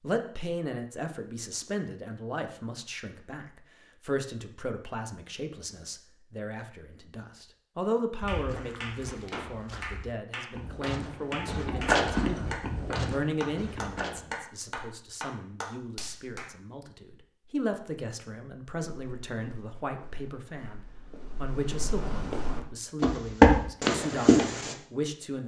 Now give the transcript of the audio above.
Let pain and its effort be suspended, and life must shrink back, first into protoplasmic shapelessness, thereafter into dust. Although the power of making visible the forms of the dead has been claimed for one sort of insensibility, burning of any kind of incense is supposed to summon viewless spirits in multitude. He left the guest room and presently returned with a white paper fan, on which a silkworm was sleepily reposed. Sudama wished to